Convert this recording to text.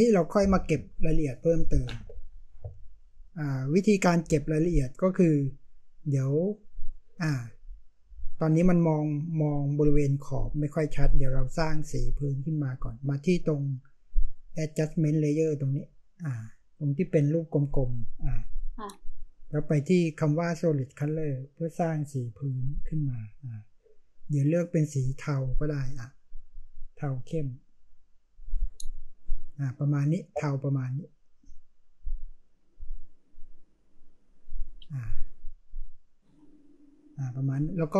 ที่เราค่อยมาเก็บรายละเอียดเพิ่มเติมวิธีการเก็บรายละเอียดก็คือเดี๋ยวตอนนี้มันมองบริเวณขอบไม่ค่อยชัดเดี๋ยวเราสร้างสีพื้นขึ้นมาก่อนมาที่ตรง adjustment layer ตรงนี้ตรงที่เป็นรูปกลมๆแล้วไปที่คำว่า solid color เพื่อสร้างสีพื้นขึ้นมาเดี๋ยวเลือกเป็นสีเทาก็ได้เทาเข้มประมาณนี้เทาประมาณนี้ประมาณแล้วก็